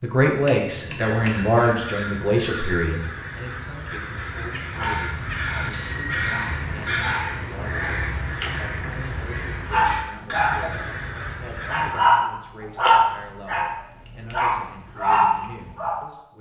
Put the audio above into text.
The Great Lakes that were enlarged during the glacial period, and in some cases raised to a higher level, and others have been created anew.